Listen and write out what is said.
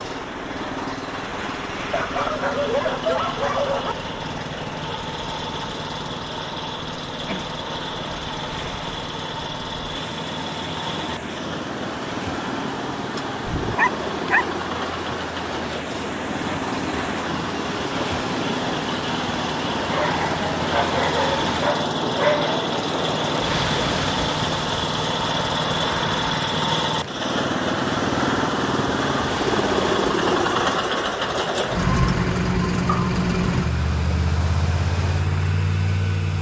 (no speech)